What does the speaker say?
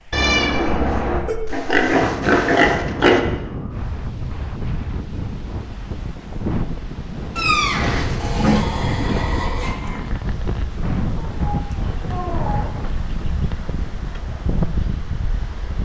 (no speech)